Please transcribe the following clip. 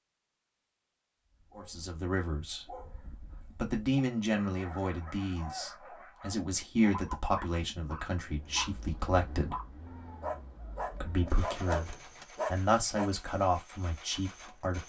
courses of the rivers, but the demon generally avoided these, as it was here that the population of the country chiefly collected could be procured, and thus I was cut off from my chief artifice.